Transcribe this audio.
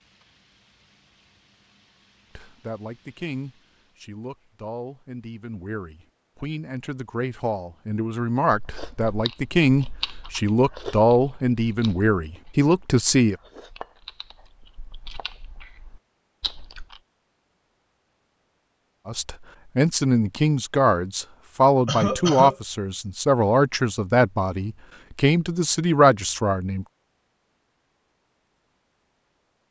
that, like the king, she looked dull and even weary. Queen entered the great hall, and it was remarked that, like the king, she looked dull and even weary. He looked to see ensign in the king's guards, followed by 2 officers and several archers of that body, came to the city registrar named